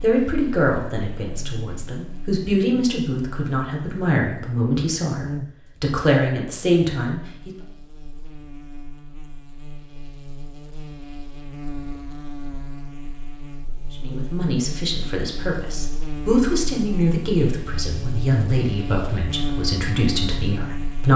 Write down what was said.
very pretty girl then advanced towards them, whose beauty Mr. Booth could not help admiring the moment he saw her, declaring at the same time with money sufficient for this purpose. Booth was standing near the gate of the prison when the young lady above mentioned was introduced into the yard.